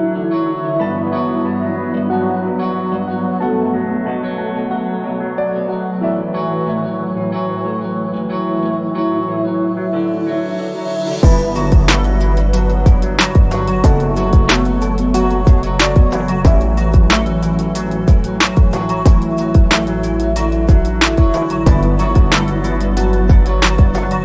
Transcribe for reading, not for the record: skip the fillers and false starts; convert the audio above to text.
(no speech)